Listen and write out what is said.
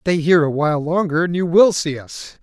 Stay here a while longer and you will see us.